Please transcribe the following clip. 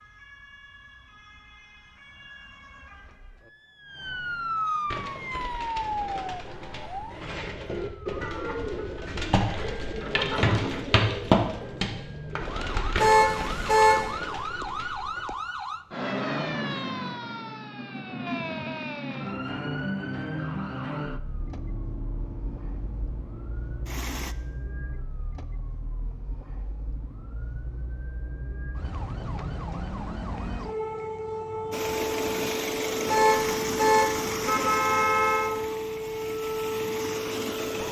(no speech)